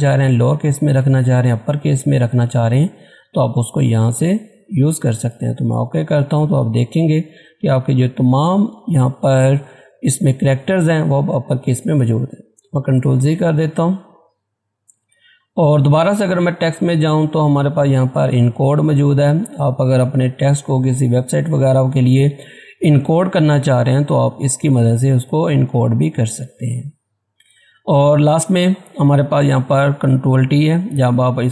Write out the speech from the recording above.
जा रहे हैं, लोअर केस में रखना चाह रहे हैं, अपर केस में रखना चाह रहे हैं, तो आप उसको यहाँ से यूज़ कर सकते हैं। तो मैं ओके करता हूँ, तो आप देखेंगे कि आपके जो तमाम यहाँ पर इसमें करैक्टर्स हैं वो अपर केस में मौजूद है। मैं कंट्रोल Z कर देता हूँ और दोबारा से अगर मैं टेक्स्ट में जाऊँ तो हमारे पास यहाँ पर इनकोड मौजूद है। आप अगर अपने टेक्स्ट को किसी वेबसाइट वगैरह के लिए इनकोड करना चाह रहे हैं तो आप इसकी मदद से उसको इनकोड भी कर सकते हैं। और लास्ट में हमारे पास यहाँ पर कंट्रोल T है, जब आप